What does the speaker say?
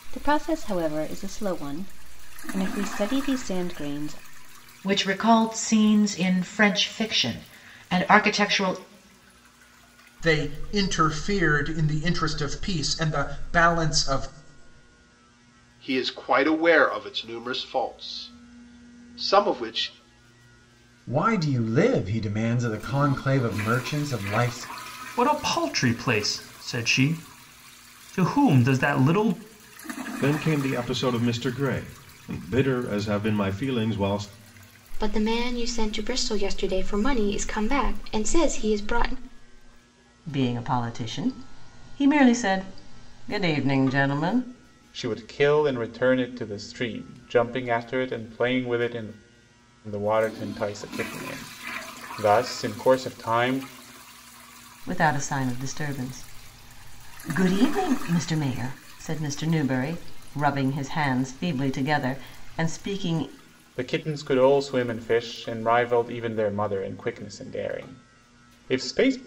The process, however, is a slow one, and if we study these sand grains, which recalled scenes in French fiction and architectural, they interfered in the interest of peace and the balance of. He is quite aware of its numerous faults, some of which. Why do you live, he demands of the conclave of merchants of life's. What a paltry place, said she. To whom does that little. Then came the episode of Mr. Gray, and bitter as have been my feelings whilst. But the man you sent to Bristol yesterday for money is come back, and says he is brought. Being a politician, he merely said, "Good evening, gentlemen." She would kill and return it to the stream, jumping after it and playing with it in the water to entice a kitten in. Thus, in course of time, without a sign of disturbance. "Good evening, Mr. Mayor," said Mr. Newberry, rubbing his hands feebly together, and speaking. The kittens could all swim and fish, and rivaled even their mother in quickness and daring. If space